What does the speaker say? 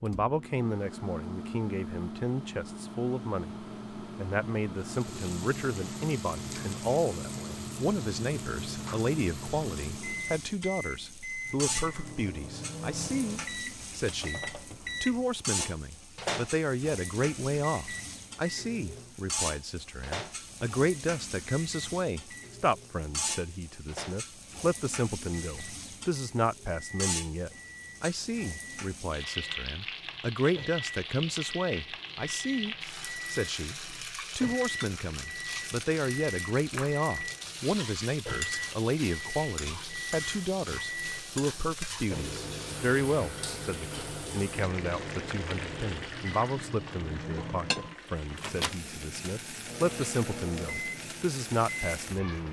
When Babo came the next morning, the king gave him 10 chests full of money, and that made the simpleton richer than anybody in all that land. One of his neighbors, a lady of quality, had 2 daughters, who were perfect beauties. "I see," said she, 2 horsemen coming, but they are yet a great way off." "I see," replied Sister Anne, "a great dust that comes this way." "Stop, friend," said he to the smith. "Let the simpleton go. This is not past mending yet." "I see," replied Sister Anne, "a great dust that comes this way." "I see," said she, 2 horsemen coming, but they are yet a great way off. One of his neighbors, a lady of quality, had 2 daughters, who were perfect beauties. "Very well," said the king, and he counted out the 200 pennies, and Babo slipped them into his pocket. "Friend," said he to the smith, "let the simpleton go. This is not past mending